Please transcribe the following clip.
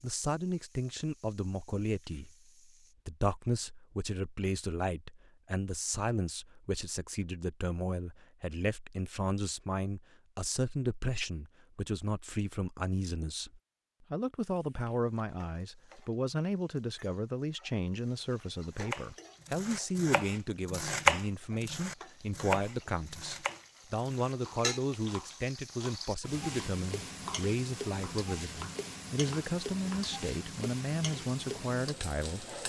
the sudden extinction of the mokoleti, the darkness which had replaced the light, and the silence which had succeeded the turmoil had left in Franz's mind a certain depression which was not free from uneasiness. I looked with all the power of my eyes, but was unable to discover the least change in the surface of the paper. "Shall we see you again to give us any information?" inquired the Countess. Down one of the corridors whose extent it was impossible to determine, rays of light were visible. "It is the custom in this state, when a man has once acquired a title,